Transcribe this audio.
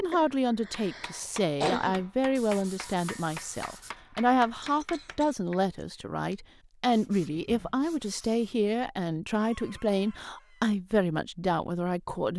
can hardly undertake to say I very well understand it myself, and I have 6 letters to write, and really, if I were to stay here and try to explain, I very much doubt whether I could.